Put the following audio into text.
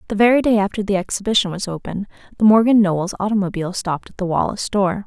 The very day after the exhibition was open, the Morgan Knowles automobile stopped at the Wallace store.